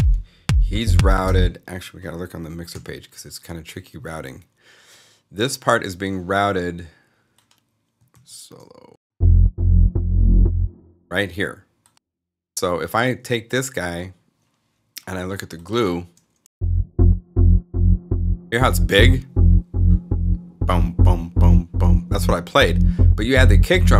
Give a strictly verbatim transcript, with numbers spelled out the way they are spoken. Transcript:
he's routed. Actually, we got to look on the mixer page because it's kind of tricky routing. This part is being routed solo right here. So if I take this guy and I look at the glue, hear how it's big? Boom, boom, boom, boom. That's what I played. But you add the kick drum.